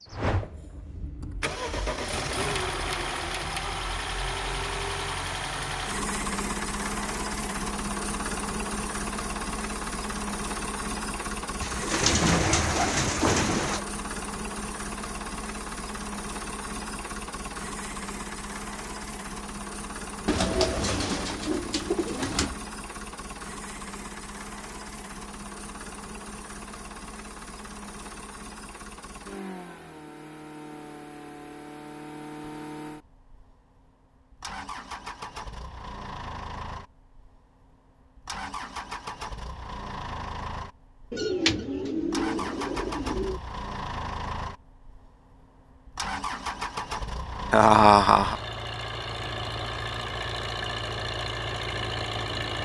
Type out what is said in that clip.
(no speech)